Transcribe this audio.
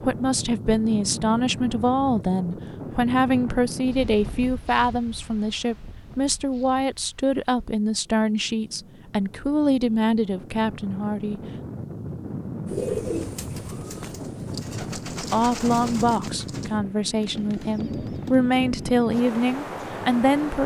What must have been the astonishment of all, then, when having proceeded a few fathoms from the ship, Mr. Wyatt stood up in the stern sheets, and coolly demanded of Captain Hardy oblong box conversation with him, remained till evening, and then